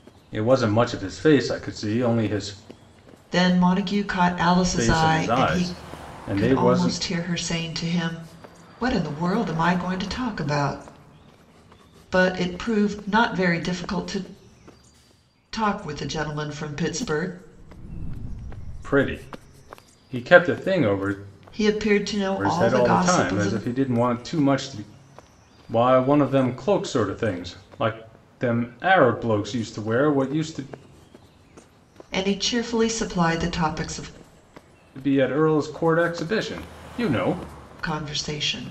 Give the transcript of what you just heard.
It wasn't much of his face I could see, only his Then Montague caught Alice's eye, and he could almost hear her saying to him, "What in the world am I going to talk about?" But it proved not very difficult to talk with the gentleman from Pittsburgh. Pretty. He kept a thing over. He appeared to know all the gossip as if he didn't want too much to. Why, one of them cloak sort of things, like them Arab blokes used to wear. What used to. And he cheerfully supplied the topics of. Be at Earl's Court exhibition, you know. Conversation.